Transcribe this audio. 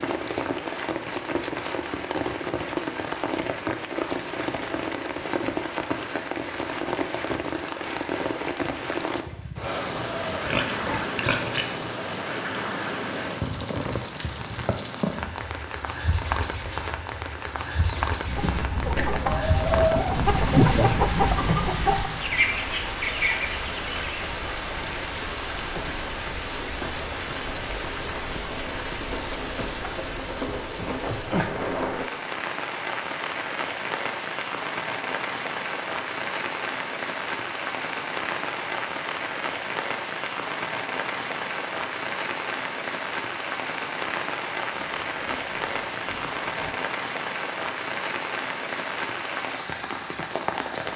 (no speech)